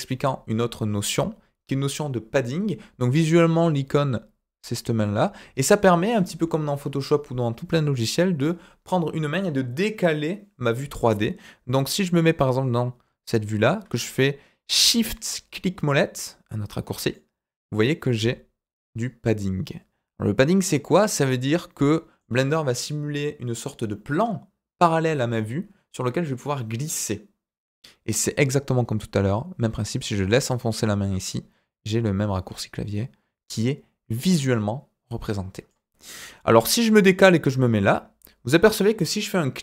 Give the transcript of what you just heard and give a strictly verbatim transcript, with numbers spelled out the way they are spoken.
expliquant une autre notion, qui est une notion de padding. Donc visuellement, l'icône, c'est cette main-là. Et ça permet, un petit peu comme dans Photoshop ou dans tout plein de logiciels, de prendre une main et de décaler ma vue trois D. Donc si je me mets par exemple dans cette vue-là, que je fais Shift, clic molette, un autre raccourci, vous voyez que j'ai du padding. Alors, le padding, c'est quoi? Ça veut dire que Blender va simuler une sorte de plan parallèle à ma vue sur lequel je vais pouvoir glisser. Et c'est exactement comme tout à l'heure, même principe, si je laisse enfoncer la main ici, j'ai le même raccourci clavier qui est visuellement représenté. Alors si je me décale et que je me mets là, vous apercevez que si je fais un